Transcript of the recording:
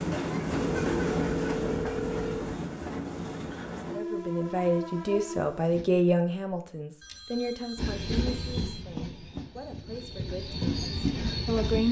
Ever been invited to do so by the gay young Hamiltons, then your tongue spontaneously exclaimed, "What a place for good times!" Well, a grain